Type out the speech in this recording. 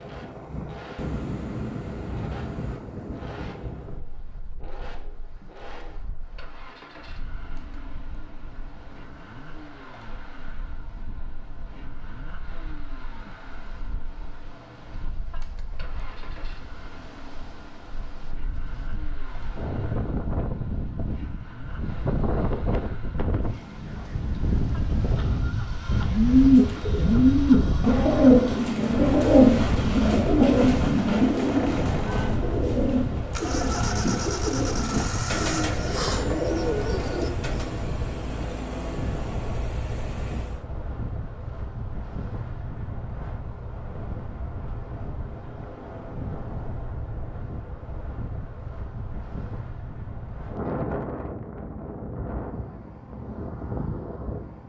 (no speech)